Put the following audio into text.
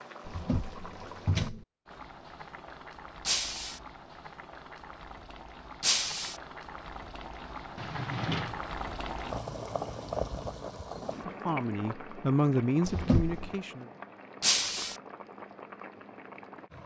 Harmony among the means of communication.